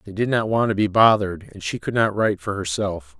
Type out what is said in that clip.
They did not want to be bothered, and she could not write for herself.